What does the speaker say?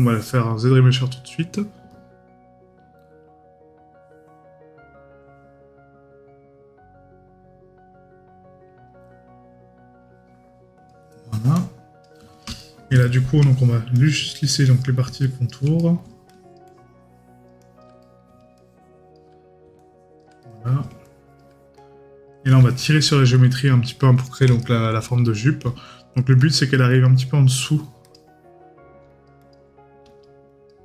On va faire un Zdremecher tout de suite. Voilà. Et là du coup donc on va juste lisser donc les parties de contour. Voilà. Et là on va tirer sur la géométrie un petit peu pour créer donc la forme de jupe. Donc le but c'est qu'elle arrive un petit peu en dessous